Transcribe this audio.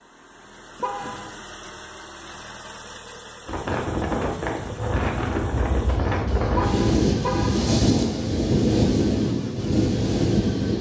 (no speech)